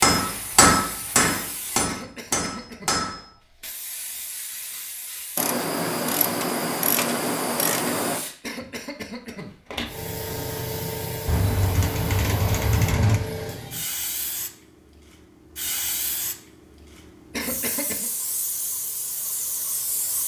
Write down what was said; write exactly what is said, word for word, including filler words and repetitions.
(no speech)